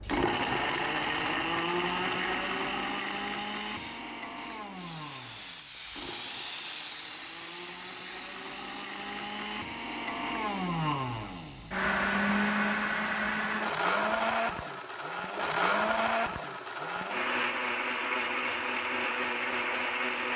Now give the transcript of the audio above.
(no speech)